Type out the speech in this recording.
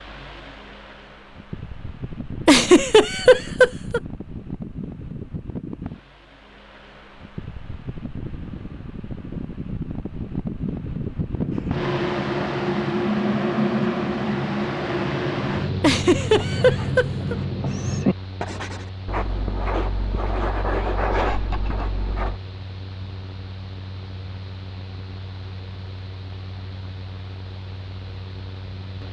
(no speech)